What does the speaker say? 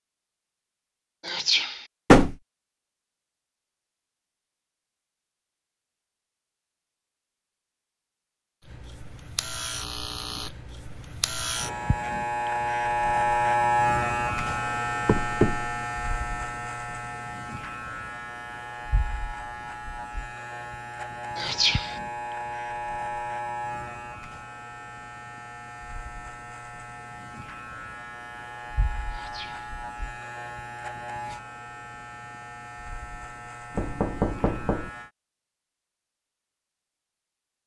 (no speech)